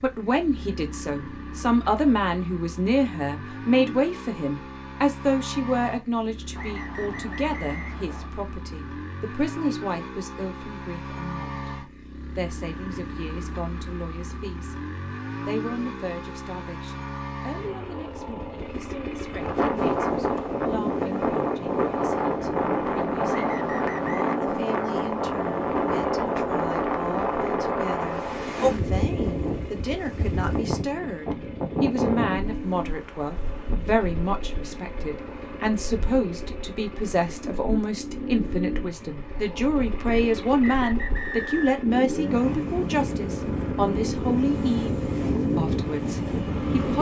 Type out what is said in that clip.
But when he did so, some other man who was near her made way for him, as though she were acknowledged to be altogether his property. The prisoner's wife was ill from grief and want, their savings of years gone to lawyers' fees. They were on the verge of starvation. Early on the next morning, the serious rector made some sort of laughing party incident on the previous evening. All the family in turn went and tried, all pulled together. In vain. The dinner could not be stirred. He was a man of moderate wealth, very much respected, and supposed to be possessed of almost infinite wisdom. The jury pray as one man that you let mercy go before justice on this holy eve. Afterwards, he